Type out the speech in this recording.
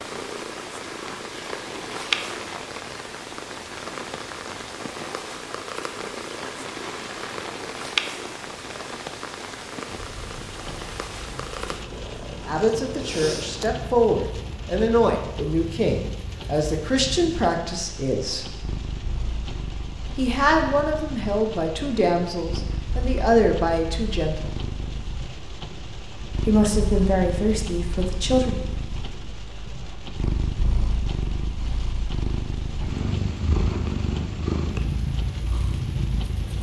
Abbots of the church step forward and anoint the new king, as the Christian practice is. He had one of them held by 2 damsels, and the other by 2 gentlemen. He must have been very thirsty for the children.